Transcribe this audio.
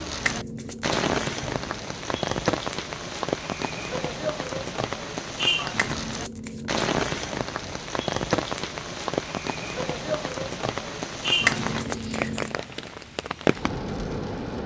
(no speech)